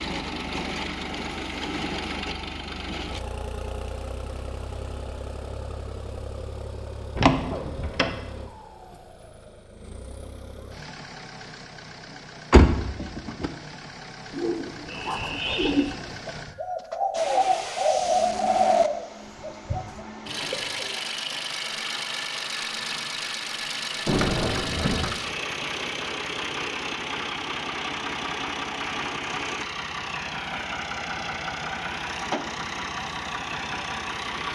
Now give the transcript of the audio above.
(no speech)